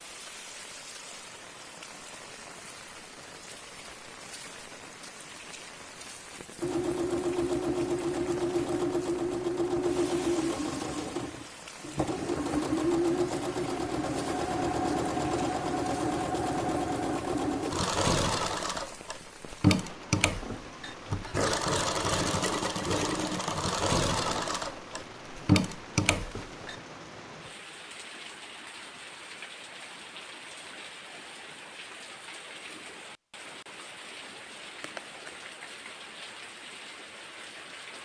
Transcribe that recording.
(no speech)